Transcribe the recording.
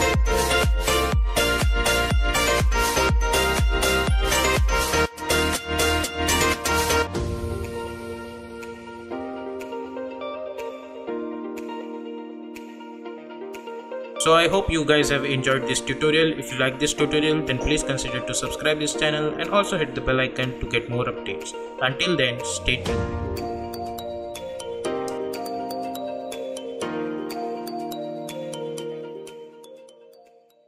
So I hope you guys have enjoyed this tutorial. If you like this tutorial, then please consider to subscribe this channel and also hit the bell icon to get more updates. Until then, stay tuned.